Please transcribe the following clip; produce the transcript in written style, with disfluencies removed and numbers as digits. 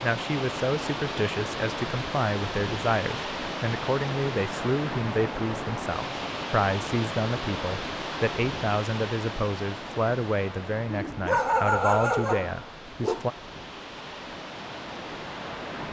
Now she was so superstitious as to comply with their desires, and accordingly they slew whom they pleased themselves. Surprise seized on the people, that 8,000 of his opposers fled away the very next night out of all Judea, whose flight